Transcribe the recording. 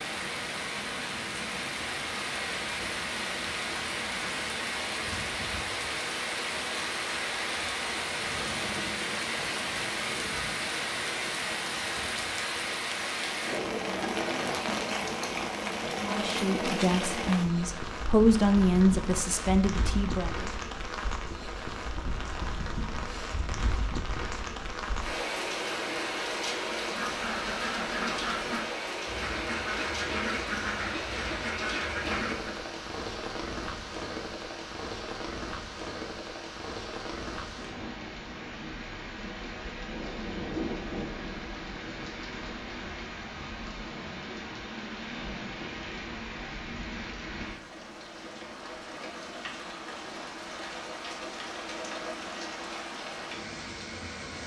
Gas pens posed on the ends of the suspended T-bracket.